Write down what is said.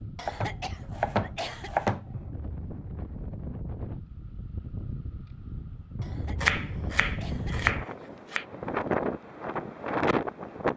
(no speech)